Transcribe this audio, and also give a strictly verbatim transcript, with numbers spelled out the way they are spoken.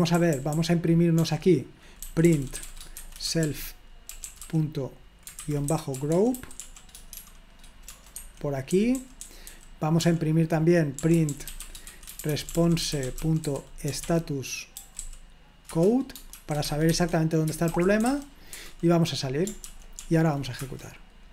Vamos a ver, vamos a imprimirnos aquí print self.group por aquí. Vamos a imprimir también print response.status code para saber exactamente dónde está el problema y vamos a salir y ahora vamos a ejecutar.